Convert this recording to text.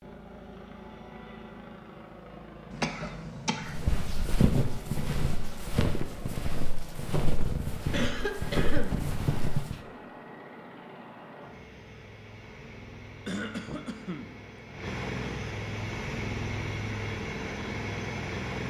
(no speech)